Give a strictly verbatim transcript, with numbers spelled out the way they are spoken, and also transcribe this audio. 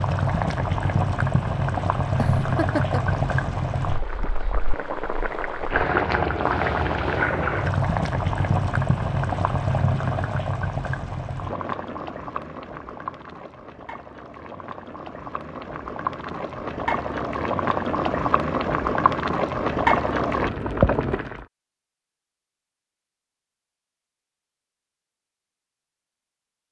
(no speech)